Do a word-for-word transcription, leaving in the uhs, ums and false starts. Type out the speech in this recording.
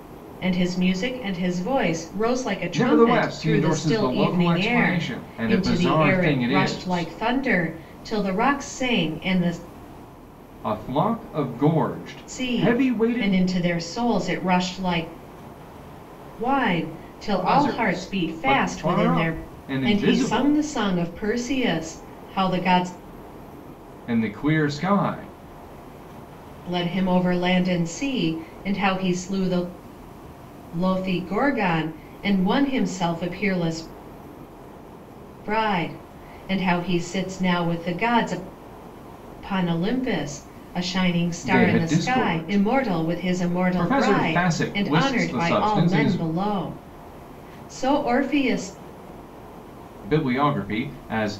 and his music and his voice rose like a trumpet through the still evening air, into the air it rushed like thunder, till the rocks sang and the a flock of gorged, sea, heavy-weighted, and into their souls it rushed like wine, till all hearts beat fast within their. And, and he sung the song of Perseus, how the gods and the clear sky led him over land and sea, and how he slew the loathly Gorgon, and won himself a peerless bride, and how he sits now with the gods upon Olympus, a shining star in the discord. Sky, immortal with his immortal Professor bride, Fassick and honored by all men below. So Orpheus bibliography as